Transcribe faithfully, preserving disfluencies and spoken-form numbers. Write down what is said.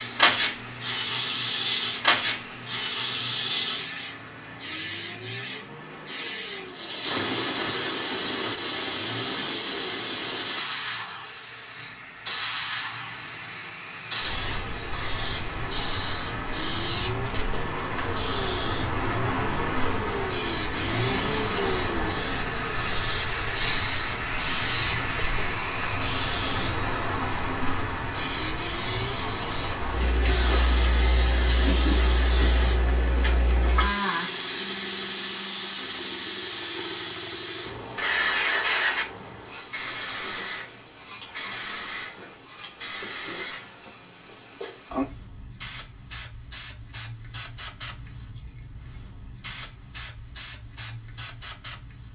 Ah, o-